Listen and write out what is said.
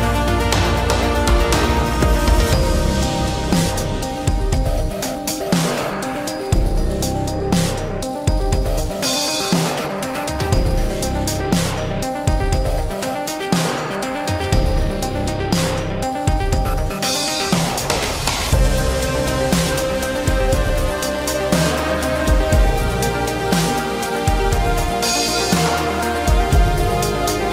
(no speech)